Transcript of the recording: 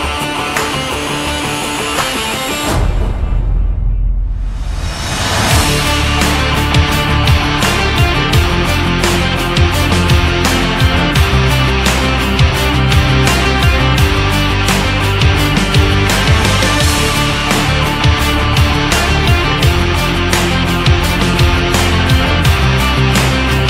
(no speech)